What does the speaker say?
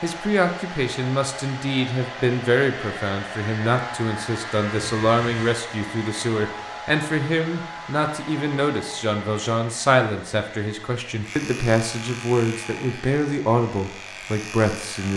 His preoccupation must indeed have been very profound for him not to insist on this alarming rescue through the sewer, and for him not to even notice Jean Valjean's silence after his question. The passage of words that were barely audible, like breaths in